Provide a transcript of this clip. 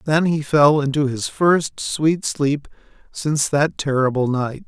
Then he fell into his first sweet sleep since that terrible night.